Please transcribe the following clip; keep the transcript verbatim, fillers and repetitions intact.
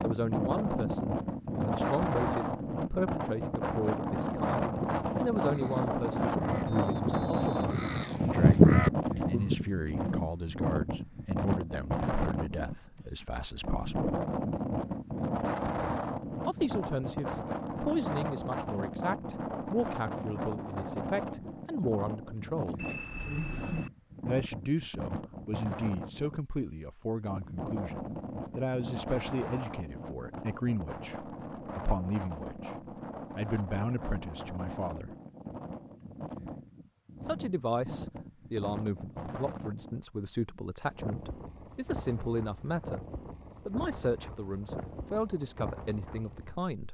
there was only one person who had a strong motive in perpetrating a fraud of this kind, and there was only one person who knew it was possible. Dracula, in his fury, called his guards and ordered them to put her to death as fast as possible. Of these alternatives, poisoning is much more exact, more calculable in its effect, and more under control. That I should do so was indeed so completely a foregone conclusion that I was especially educated for it at Greenwich, upon leaving which I had been bound apprentice to my father. Such a device, the alarm movement of a clock for instance with a suitable attachment, is a simple enough matter, but my search of the rooms failed to discover anything of the kind.